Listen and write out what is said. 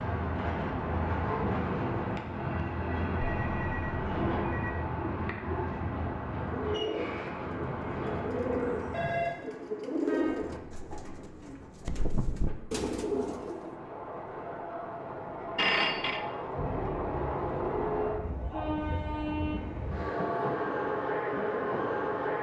(no speech)